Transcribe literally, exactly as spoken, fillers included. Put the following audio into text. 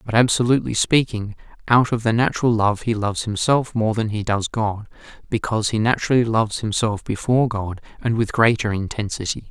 but absolutely speaking, out of the natural love he loves himself more than he does God, because he naturally loves himself before God and with greater intensity.